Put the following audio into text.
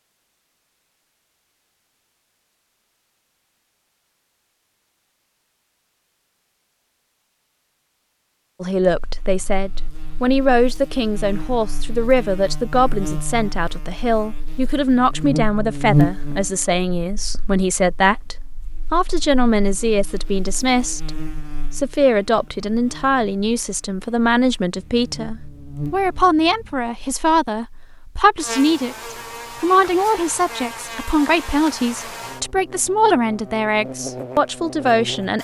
He looked, they said, when he rode the king's own horse through the river that the goblins had sent out of the hill. You could have knocked me down with a feather, as the saying is, when he said that. After General Menesius had been dismissed, Sophia adopted an entirely new system for the management of Peter. Whereupon the emperor, his father, published an edict, commanding all his subjects, upon great penalties, to break the smaller end of their eggs. Watchful devotion and